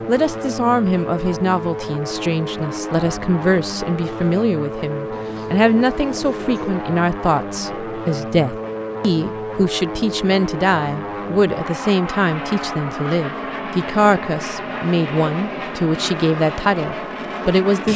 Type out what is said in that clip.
Let us disarm him of his novelty and strangeness. Let us converse and be familiar with him, and have nothing so frequent in our thoughts as death. He who should teach men to die would at the same time teach them to live. Dicarchus made one to which he gave that title, but it was the